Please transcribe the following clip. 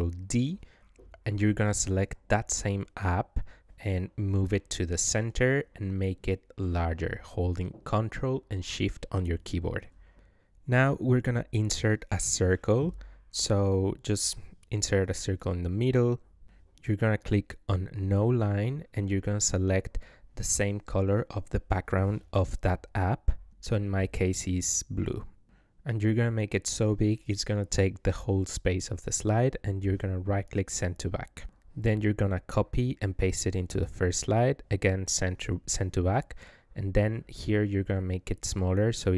D, and you're gonna select that same app and move it to the center and make it larger, holding Ctrl and Shift on your keyboard. Now we're gonna insert a circle. So just insert a circle in the middle. You're gonna click on no line and you're gonna select the same color of the background of that app. So in my case is blue. And you're gonna make it so big it's gonna take the whole space of the slide, and you're gonna right click send to back. Then you're gonna copy and paste it into the first slide, again send to back, and then here you're gonna make it smaller so